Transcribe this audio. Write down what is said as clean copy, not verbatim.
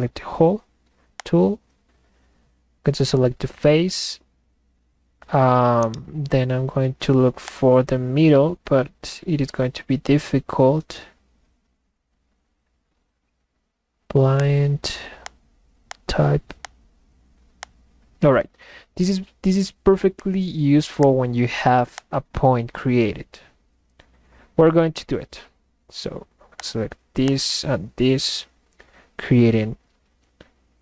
select the whole tool. I'm going to select the face. Then I'm going to look for the middle, but it is going to be difficult. Blind type. All right, this is perfectly useful when you have a point created. We're going to do it. So select this and this, creating